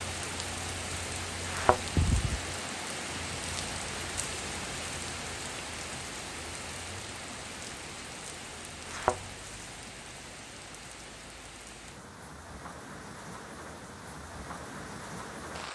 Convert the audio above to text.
(no speech)